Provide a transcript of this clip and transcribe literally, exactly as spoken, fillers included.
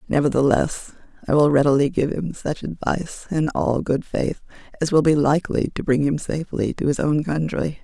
Nevertheless, I will readily give him such advice in all good faith as will be likely to bring him safely to his own country.